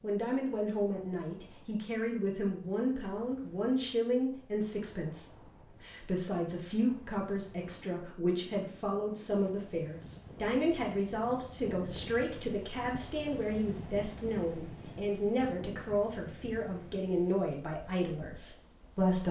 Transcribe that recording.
When Diamond went home at night, he carried with him 1 pound, 1 shilling, and 6pence, besides a few coppers extra which had followed some of the fares. Diamond had resolved to go straight to the cab stand where he was best known, and never to crawl for fear of getting annoyed by idlers. "Blast